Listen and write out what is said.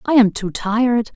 I am too tired.